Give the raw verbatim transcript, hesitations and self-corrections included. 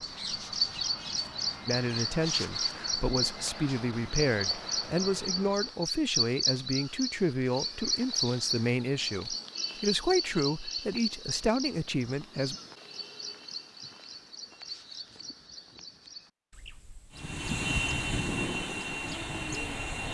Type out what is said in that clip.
demanded attention, but was speedily repaired, and was ignored officially as being too trivial to influence the main issue. It is quite true that each astounding achievement has